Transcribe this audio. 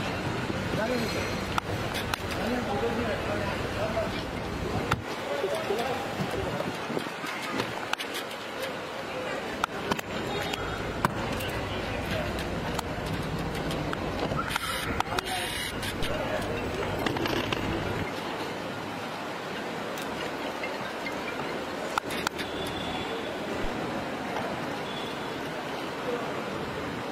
(no speech)